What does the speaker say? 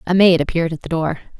A maid appeared at the door.